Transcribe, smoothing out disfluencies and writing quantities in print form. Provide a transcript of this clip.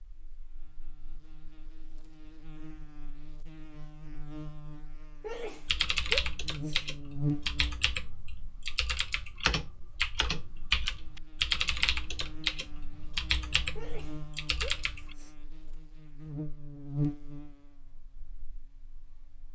(no speech)